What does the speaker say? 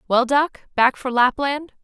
Well, Doc, back for Lapland?